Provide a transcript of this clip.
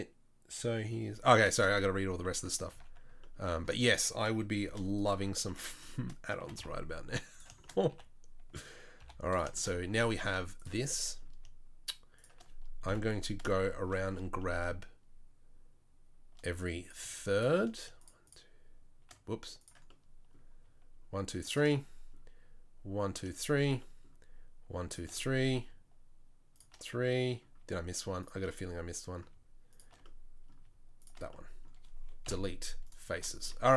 So here's... Okay, sorry, I got to read all the rest of the stuff. But yes, I would be loving some add-ons right about now. Alright, so now we have this. I'm going to go around and grab every third. 1, 2, 3. 1, 2, 3. 1, 2, 3. 3. Did I miss one? I got a feeling I missed one. That one. Delete faces. All right.